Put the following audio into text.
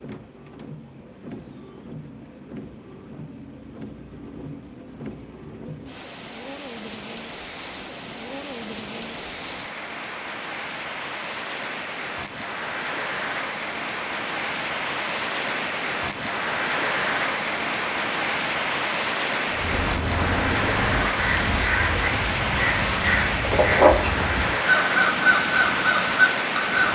(no speech)